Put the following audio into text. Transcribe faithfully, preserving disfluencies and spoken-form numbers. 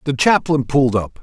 The chaplain pulled up.